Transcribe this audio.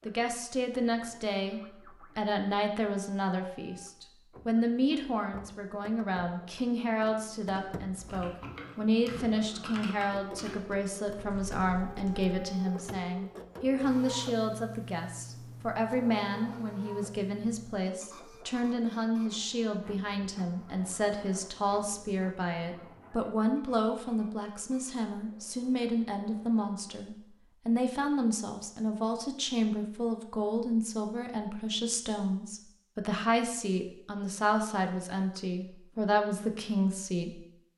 The guests stayed the next day, and at night there was another feast. When the mead horns were going around, King Harold stood up and spoke. When he had finished, King Harold took a bracelet from his arm and gave it to him, saying, "Here hung the shields of the guests, for every man, when he was given his place, turned and hung his shield behind him and set his tall spear by it. But one blow from the blacksmith's hammer soon made an end of the monster, and they found themselves in a vaulted chamber full of gold and silver and precious stones. But the high seat on the south side was empty, for that was the king's seat.